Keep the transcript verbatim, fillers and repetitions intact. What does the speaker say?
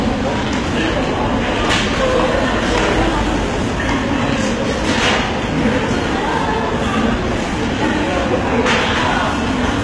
(no speech)